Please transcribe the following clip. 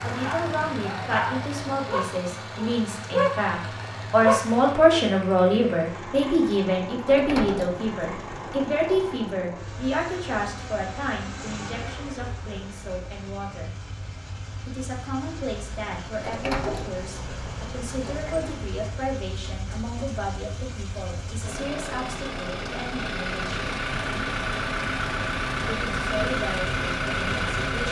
Little raw meat cut into small pieces, minced in fat, or a small portion of raw liver may be given if there be little fever. If there be fever, we are to trust for a time to injections of plain soap and water. It is a commonplace that wherever occurs a considerable degree of privation among the body of the people is a serious obstacle to any innovation. It is very